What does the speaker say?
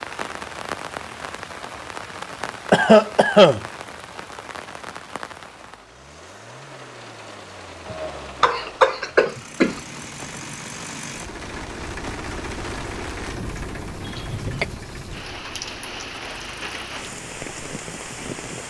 (no speech)